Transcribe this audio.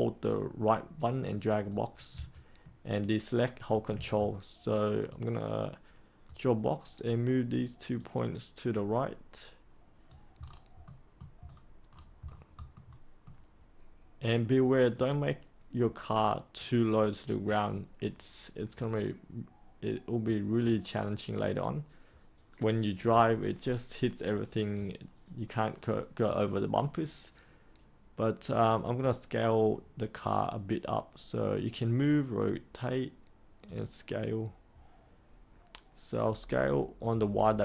hold the right button and drag a box and deselect, hold control. So I'm gonna draw a box and move these 2 points to the right and beware, don't make your car too low to the ground. It will be really challenging later on. When you drive, it just hits everything. You can't go over the bumpers. But I'm gonna scale the car a bit up, so you can move, rotate and scale. So I'll scale on the Y